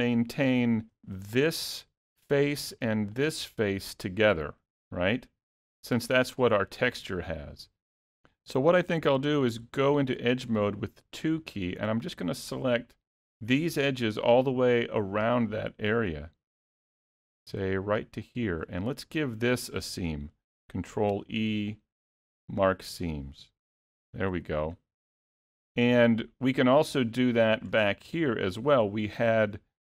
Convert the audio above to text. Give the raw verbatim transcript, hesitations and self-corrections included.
maintain this face and this face together, right? Since that's what our texture has. So what I think I'll do is go into edge mode with the two key, and I'm just going to select these edges all the way around that area. Say right to here, and let's give this a seam. Control E, mark seams. There we go. And we can also do that back here as well. We had